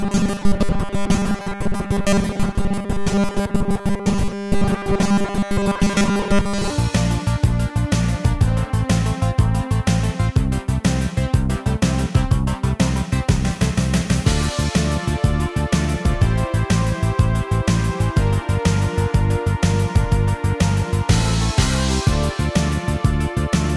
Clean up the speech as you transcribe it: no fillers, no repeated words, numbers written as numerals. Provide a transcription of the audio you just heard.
(no speech)